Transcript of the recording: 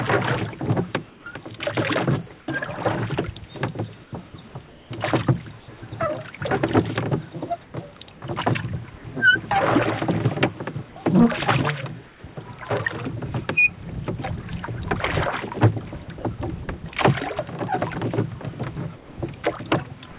(no speech)